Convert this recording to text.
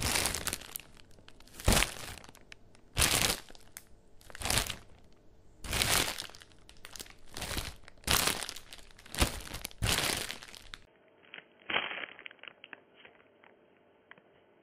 (no speech)